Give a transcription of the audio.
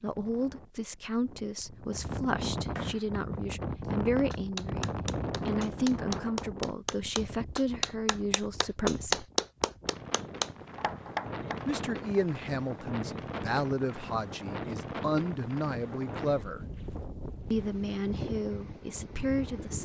The old Viscountess was flushed, she did not and very angry, and I think uncomfortable, though she affected her usual supremacy. Mr. Ian Hamilton's Ballad of Hadji is undeniably clever. The man who is superior to the